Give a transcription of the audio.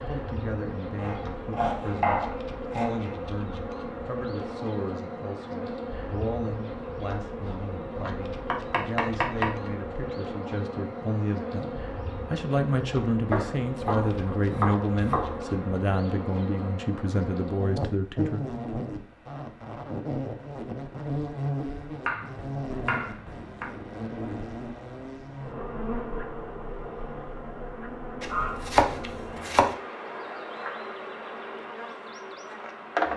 pulled together in bands of hooded prisoners, falling into burning, covered with sores and ulcers, brawling, blaspheming, and fighting. The galley slave made a picture suggestive only of hell. I should like my children to be saints rather than great noblemen, said Madame de Gondi when she presented the boys to their tutor.